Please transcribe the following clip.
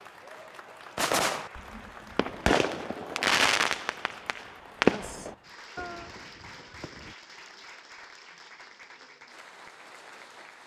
(no speech)